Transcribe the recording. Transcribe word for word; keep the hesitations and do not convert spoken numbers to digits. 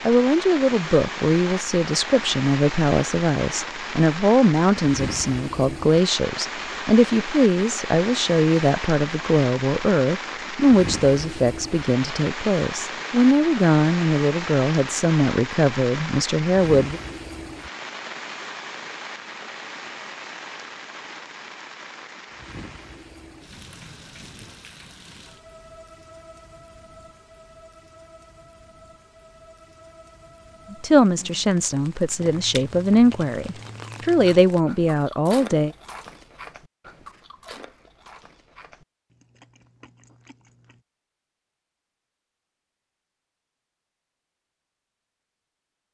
I will lend you a little book where you will see a description of a palace of ice, and of whole mountains of snow called glaciers, and if you please, I will show you that part of the globe, or earth, in which those effects begin to take place. When they were gone, and the little girl had somewhat recovered, Mister Harewood till Mister Shenstone puts it in the shape of an inquiry. Surely they won't be out all day.